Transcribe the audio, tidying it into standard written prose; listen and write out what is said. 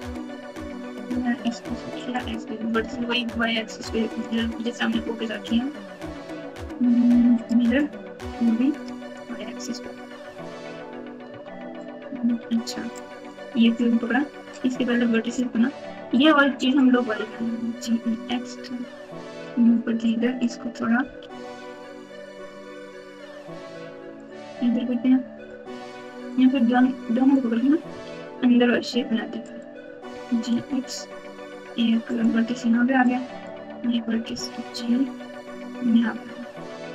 वही y axis पे जैसे हमने फोकस रखी है मिरर भी y एक्सिस पे। अच्छा ये क्यूब पकड़ा, इसके पहले वर्टिसेस बना, ये वाली चीज हम लोग वाली x ऊपर इधर इसको थोड़ा इधर करते हैं, या फिर दोनों को पकड़ के ना अंदर शेप बनाते हैं। gx एक वर्टिस यहाँ पे आ गया, एक वर्टिस g यहाँ पे